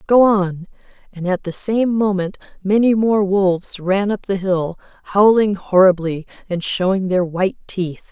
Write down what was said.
Go on!" And at the same moment many more wolves ran up the hill, howling horribly and showing their white teeth.